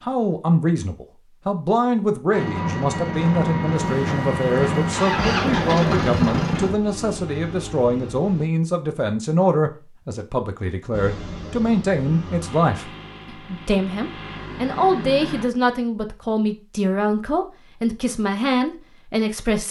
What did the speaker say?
How unreasonable, how blind with rage must have been that administration of affairs which so quickly brought the government to the necessity of destroying its own means of defense in order, as it publicly declared, to maintain its life. Damn him. And all day he does nothing but call me dear uncle, and kiss my hand, and express